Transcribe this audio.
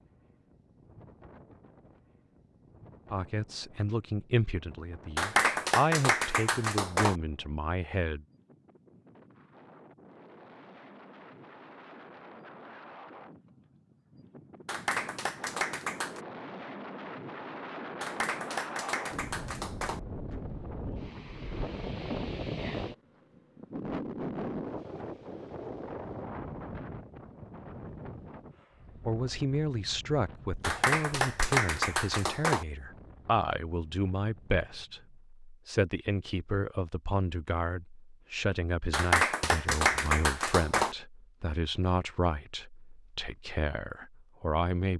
pockets and looking impudently at the youth. I have taken the whim into my head. Or was he merely struck with the horrible appearance of his interrogator? "I will do my best," said the innkeeper of the Pont du Gard, shutting up his knife. "Better, my old friend, that is not right. Take care, or I may